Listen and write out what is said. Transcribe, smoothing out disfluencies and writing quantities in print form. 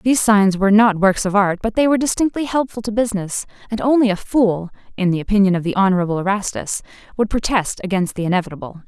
These signs were not works of art, but they were distinctly helpful to business, and only a fool, in the opinion of the Honorable Erastus, would protest against the inevitable.